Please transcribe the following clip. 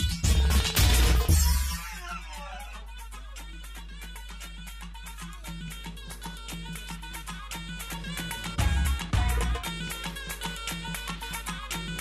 (no speech)